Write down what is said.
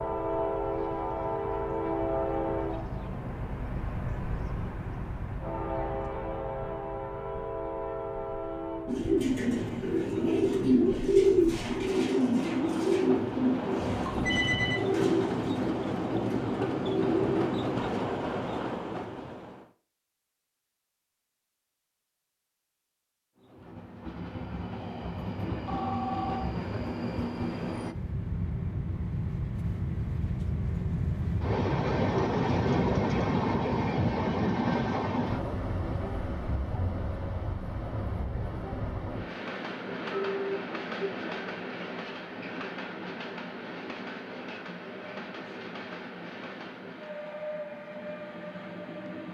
(no speech)